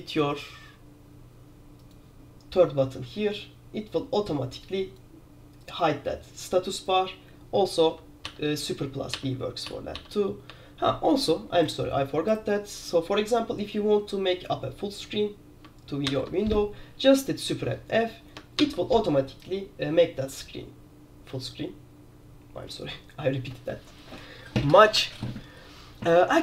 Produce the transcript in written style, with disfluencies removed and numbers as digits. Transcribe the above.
your third button here, it will automatically hide that status bar. Also Super Plus B works for that too. Also, I'm sorry, I forgot that. So for example, if you want to make up a full screen to your window, just hit Super and F, it will automatically make that screen full screen. I'm sorry, I repeated that much.